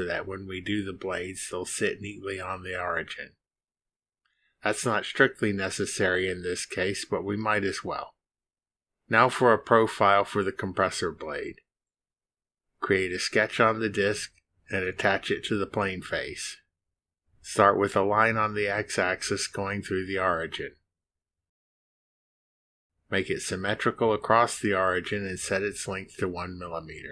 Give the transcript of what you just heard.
so that when we do the blades, they'll sit neatly on the origin. That's not strictly necessary in this case, but we might as well. Now for a profile for the compressor blade. Create a sketch on the disc and attach it to the plane face. Start with a line on the x-axis going through the origin. Make it symmetrical across the origin and set its length to 1 mm.